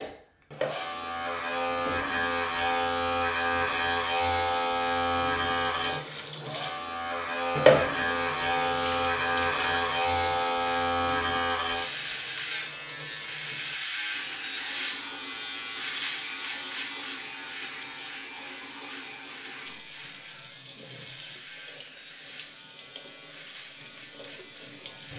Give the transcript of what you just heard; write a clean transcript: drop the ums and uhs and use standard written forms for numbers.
(no speech)